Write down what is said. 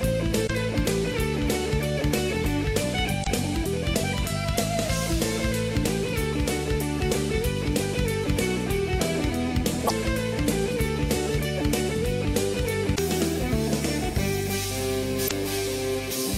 (no speech)